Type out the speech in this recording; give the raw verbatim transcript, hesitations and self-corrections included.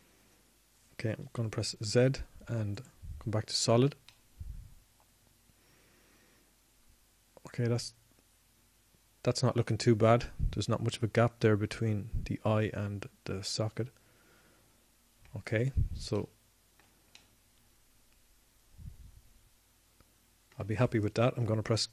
Okay, I'm going to press Z and come back to solid. Okay, that's that's not looking too bad. There's not much of a gap there between the eye and the socket. Okay, so I'll be happy with that. I'm going to press